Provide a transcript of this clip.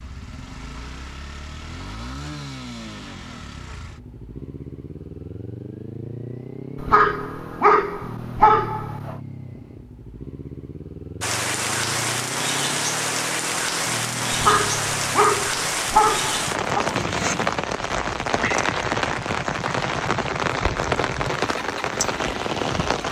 (no speech)